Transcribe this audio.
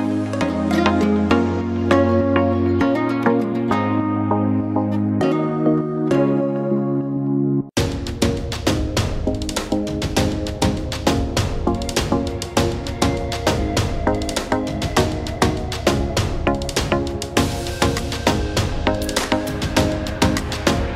(no speech)